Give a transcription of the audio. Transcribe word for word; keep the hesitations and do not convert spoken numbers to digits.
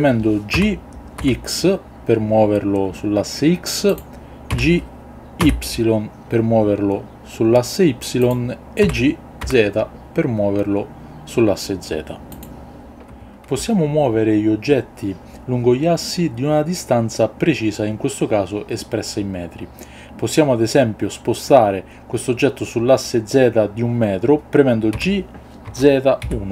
premendo G X per muoverlo sull'asse X, G Y per muoverlo sull'asse Y e G Z per muoverlo sull'asse Z. Possiamo muovere gli oggetti lungo gli assi di una distanza precisa, in questo caso espressa in metri. Possiamo ad esempio spostare questo oggetto sull'asse Z di un metro premendo G Z uno.